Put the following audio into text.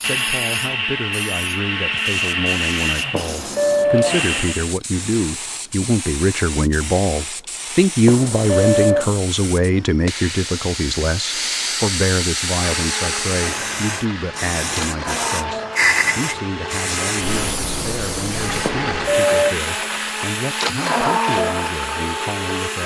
said Paul, how bitterly I rue that fatal morning when I called. Consider, Peter, what you do. You won't be richer when you're bald. Think you, by rending curls away to make your difficulties less? Forbear this violence, I pray. You do but add to my distress. You seem to have 1 year to spare when there's a period to fulfill. And yet, how popular you will when you call in with